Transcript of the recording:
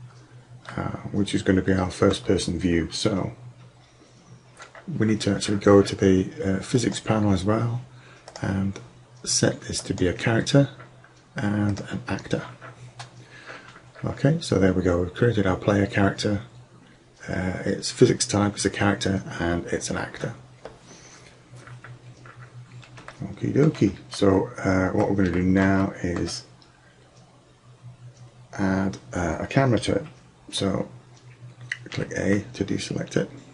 which is going to be our first person view. So we need to actually go to the physics panel as well and set this to be a character and an actor. Okay, so there we go. We've created our player character. It's physics type, it's a character, and it's an actor. Okie dokie. So what we're going to do now is add a camera to it. So click A to deselect it.